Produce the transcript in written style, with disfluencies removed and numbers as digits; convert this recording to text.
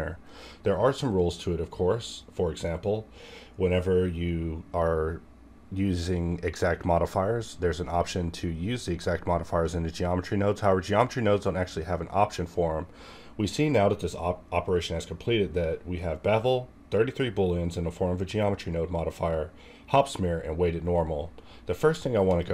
There are some rules to it, of course. For example, whenever you are using exact modifiers, there's an option to use the exact modifiers in the geometry nodes. However, geometry nodes don't actually have an option for them. We see now that this operation has completed that we have bevel, 33 booleans in the form of a geometry node modifier, hop smear, and weighted normal. The first thing I want to go